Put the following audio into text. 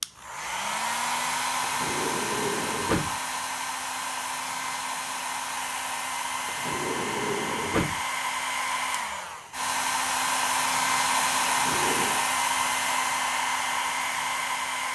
(no speech)